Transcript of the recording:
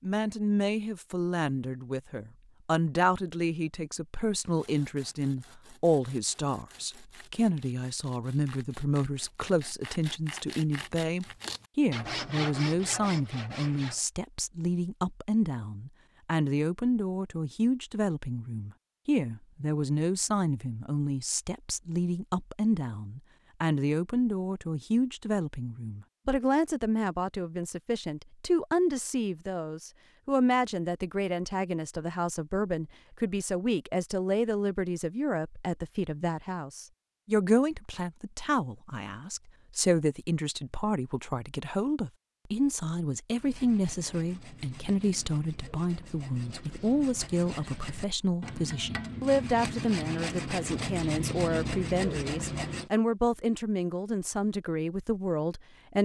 Manton may have philandered with her. Undoubtedly, he takes a personal interest in all his stars. Kennedy, I saw, remembered the promoter's close attentions to Enid Bay. Here, there was no sign of him, only steps leading up and down, and the open door to a huge developing room. Here, there was no sign of him, only steps leading up and down, and the open door to a huge developing room. But a glance at the map ought to have been sufficient to undeceive those who imagined that the great antagonist of the House of Bourbon could be so weak as to lay the liberties of Europe at the feet of that house. "You're going to plant the towel," I asked, "so that the interested party will try to get hold of it." Inside was everything necessary, and Kennedy started to bind up the wounds with all the skill of a professional physician. Lived after the manner of the present canons or prebendaries, and were both intermingled in some degree with the world, and